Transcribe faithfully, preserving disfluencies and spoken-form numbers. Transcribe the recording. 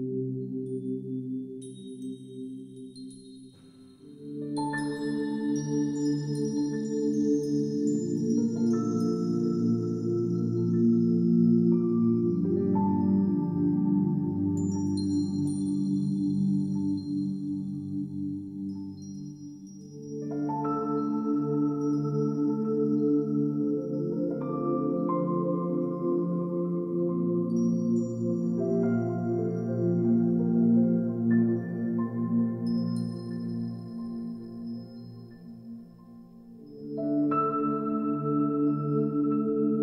(no speech)